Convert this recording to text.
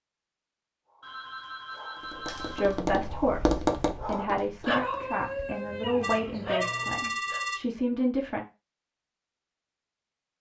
drove the best horse, and had a smart trap and a little white and red sled. She seemed indifferent.